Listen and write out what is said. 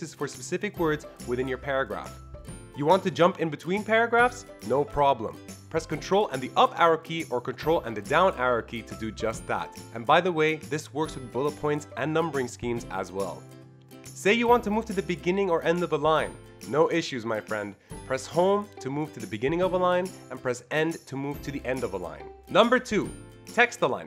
for specific words within your paragraph. You want to jump in between paragraphs? No problem. Press Ctrl and the up arrow key or Ctrl and the down arrow key to do just that. And by the way, this works with bullet points and numbering schemes as well. Say you want to move to the beginning or end of a line. No issues, my friend. Press Home to move to the beginning of a line and press End to move to the end of a line. Number 2, text alignment.